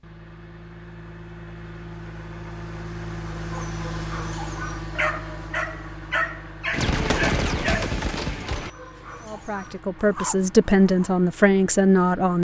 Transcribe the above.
All practical purposes dependent on the Franks and not on